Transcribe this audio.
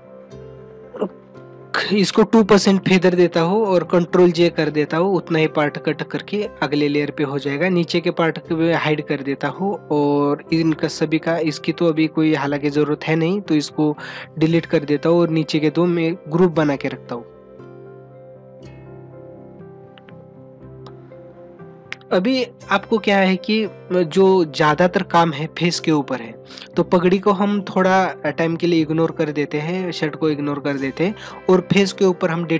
इसको 2% फेदर देता हूँ और कंट्रोल जे कर देता हूँ, उतना ही पार्ट कट करके अगले लेयर पे हो जाएगा। नीचे के पार्ट को हाइड कर देता हूँ और इनका सभी का, इसकी तो अभी कोई हालांकि ज़रूरत है नहीं, तो इसको डिलीट कर देता हूँ और नीचे के दो मैं ग्रुप बना के रखता हूँ। अभी आपको क्या है कि जो ज़्यादातर काम है फेस के ऊपर है, तो पगड़ी को हम थोड़ा टाइम के लिए इग्नोर कर देते हैं, शर्ट को इग्नोर कर देते हैं और फेस के ऊपर हम डे